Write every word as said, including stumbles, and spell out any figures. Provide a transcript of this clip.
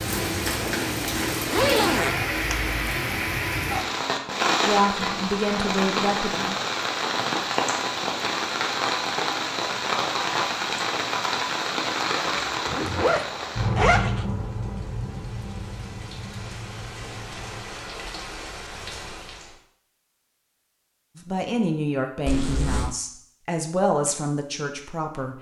Water began to wave rapidly. By any New York banking house, as well as from the church proper,